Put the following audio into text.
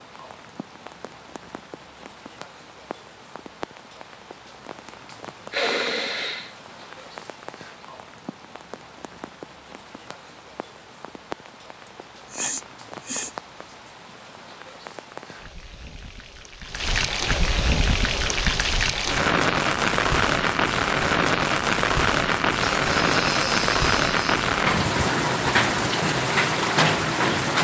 (no speech)